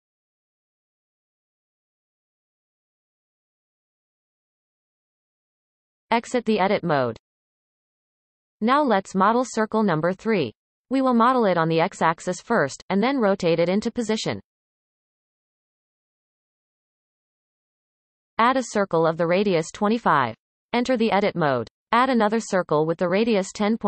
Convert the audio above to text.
Exit the edit mode. Now let's model circle number 3. We will model it on the x-axis first, and then rotate it into position. Add a circle of the radius 25. Enter the edit mode. Add another circle with the radius 10.